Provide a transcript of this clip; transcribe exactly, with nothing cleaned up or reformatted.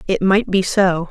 It might be so.